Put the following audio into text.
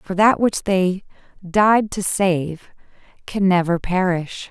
for that which they died to save can never perish.